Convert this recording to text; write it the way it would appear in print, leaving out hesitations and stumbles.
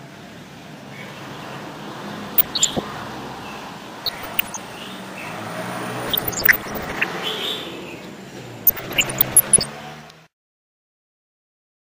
(no speech)